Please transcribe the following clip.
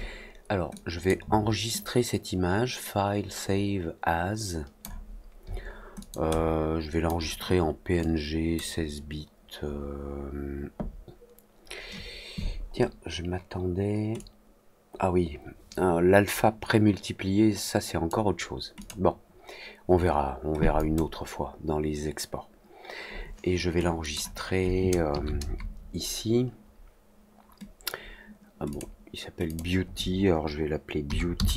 Alors, je vais enregistrer cette image, File, Save As. Je vais l'enregistrer en PNG 16 bits. Tiens, je m'attendais... Ah oui, l'alpha prémultiplié, ça c'est encore autre chose. Bon, on verra une autre fois dans les exports. Et je vais l'enregistrer ici. Ah bon, il s'appelle Beauty, alors je vais l'appeler Beauty.